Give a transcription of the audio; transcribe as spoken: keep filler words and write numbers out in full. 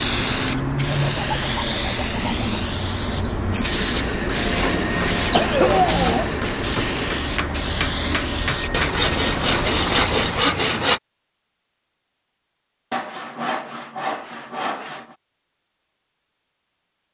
(no speech)